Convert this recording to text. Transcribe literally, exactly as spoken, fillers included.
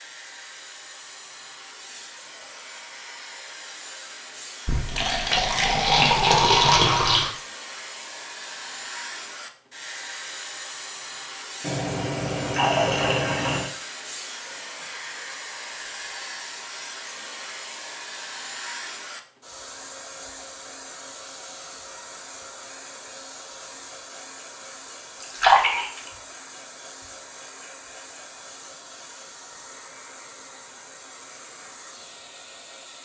(no speech)